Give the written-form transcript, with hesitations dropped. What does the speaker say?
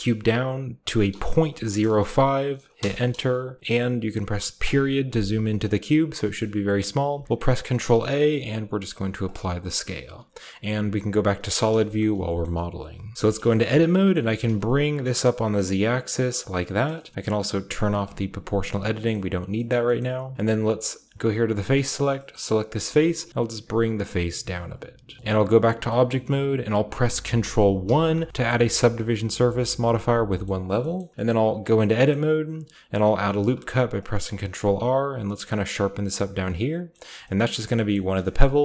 cube down to a 0.05, hit enter, and you can press period to zoom into the cube, so it should be very small. We'll press Ctrl A, and we're just going to apply the scale. And we can go back to solid view while we're modeling. So let's go into edit mode, and I can bring this up on the Z-axis like that. I can also turn off the proportional editing. We don't need that right now. And then let's go here to the face select this face. I'll just bring the face down a bit. And I'll go back to object mode, and I'll press Ctrl 1 to add a subdivision surface modifier with 1 level. And then I'll go into edit mode, and I'll add a loop cut by pressing Ctrl R, and let's kind of sharpen this up down here. And that's just going to be one of the pebbles.